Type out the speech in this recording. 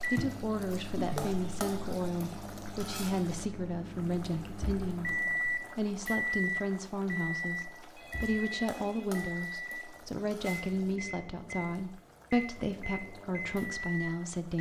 He took orders for that famous Seneca oil, which he had the secret of from Red Jacket's Indians, and he slept in friends' farmhouses, but he would shut all the windows, so Red Jacket and me slept outside. I expect they've packed our trunks by now, said Dan.